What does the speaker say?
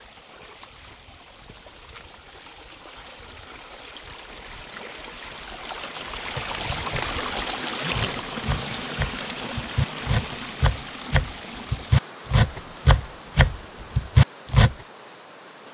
(no speech)